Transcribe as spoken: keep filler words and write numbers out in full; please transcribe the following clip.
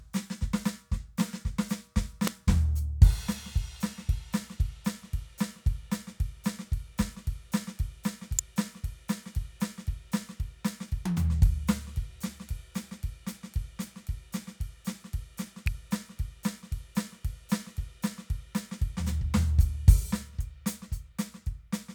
(no speech)